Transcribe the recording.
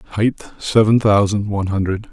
height 7,100,